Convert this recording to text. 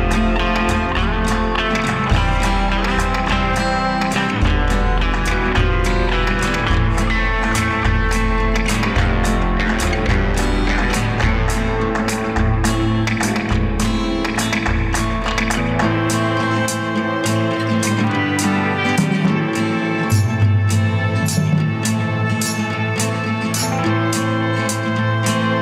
(no speech)